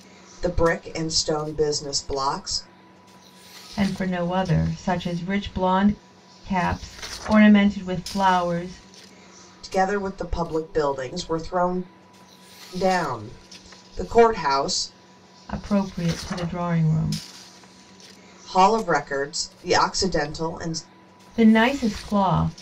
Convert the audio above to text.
the brick and stone business blocks, and for no other, such as rich blonde caps ornamented with flowers, together with the public buildings, were thrown down. The courthouse, appropriate to the drawing room, Hall of Records, the Occidental, and the nicest cloth